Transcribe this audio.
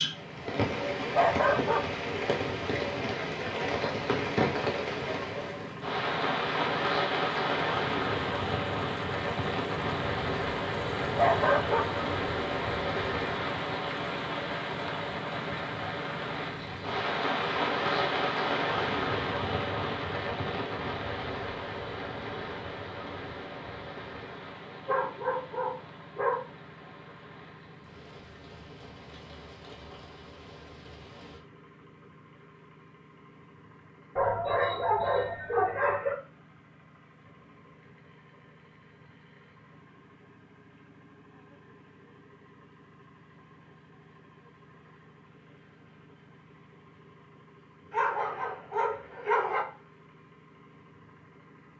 (no speech)